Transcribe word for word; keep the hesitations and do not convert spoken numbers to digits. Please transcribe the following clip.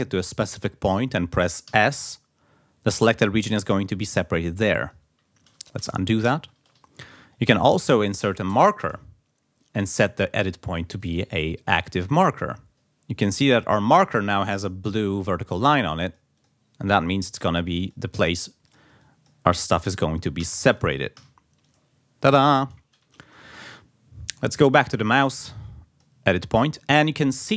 to a specific point and press S, the selected region is going to be separated there. Let's undo that. You can also insert a marker and set the edit point to be an active marker. You can see that our marker now has a blue vertical line on it, and that means it's going to be the place our stuff is going to be separated. Ta-da! Let's go back to the mouse edit point, and you can see